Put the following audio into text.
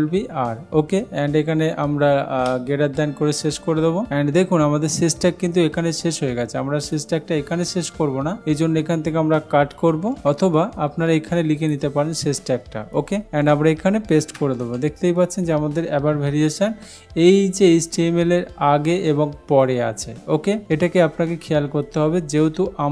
R okay and এখানে আমরা greater than করে শেষ করে দেবো। এন্ড দেখুন আমাদের শেষ ট্যাগ কিন্তু এখানে শেষ হয়ে গেছে। আমরা শেষ ট্যাগটা এখানে শেষ করব না, এই জন্য এখান থেকে আমরা কাট করব, অথবা আপনারা এখানে লিখে নিতে পারেন শেষ ট্যাগটা। ওকে এন্ড আমরা এখানে পেস্ট করে দেবো। দেখতেই পাচ্ছেন যে আমাদের অ্যাবার ভেরিয়েশন এই যে HTML এর আগে এবং পরে আছে। ওকে এটাকে আপনাকে খেয়াল করতে হবে, যেহেতু